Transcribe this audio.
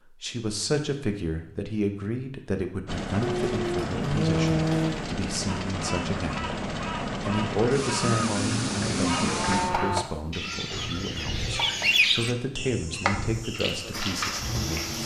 She was such a figure that he agreed that it would be unfitting for her position to be seen in such a gown, and he ordered the ceremony and event to be postponed for a few hours, so that the tailors might take the dress to pieces and make it